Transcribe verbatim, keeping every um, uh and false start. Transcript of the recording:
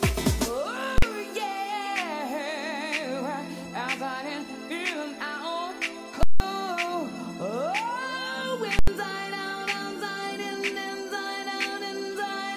(no speech)